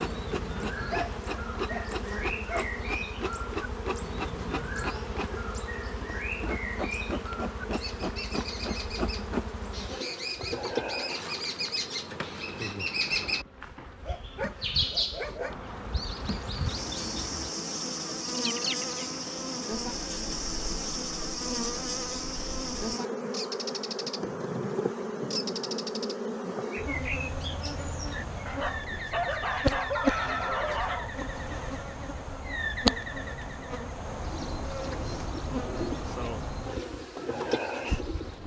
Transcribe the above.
(no speech)